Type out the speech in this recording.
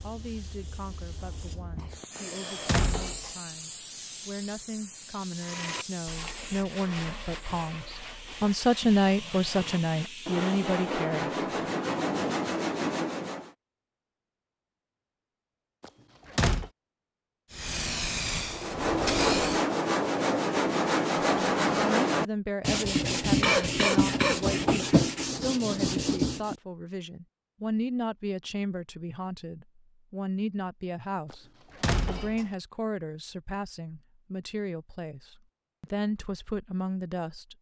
All these did conquer but the one who overcame most times, where nothing commoner than snow, no ornament but palms. On such a night, or such a night, would anybody care? Them bear evidence of having been torn off with white people. Still more had received thoughtful revision. One need not be a chamber to be haunted. One need not be a house. The brain has corridors surpassing material place. Then 'twas put among the dust,